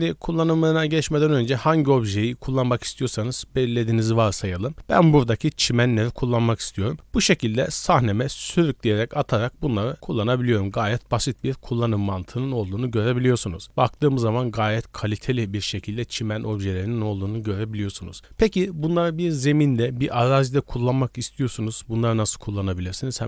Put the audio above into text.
Kullanımına geçmeden önce hangi objeyi kullanmak istiyorsanız belirlediğinizi varsayalım. Ben buradaki çimenleri kullanmak istiyorum. Bu şekilde sahneme sürükleyerek, atarak bunları kullanabiliyorum. Gayet basit bir kullanım mantığının olduğunu görebiliyorsunuz. Baktığımız zaman gayet kaliteli bir şekilde çimen objelerinin olduğunu görebiliyorsunuz. Peki bunları bir zeminde, bir arazide kullanmak istiyorsunuz. Bunları nasıl kullanabilirsiniz?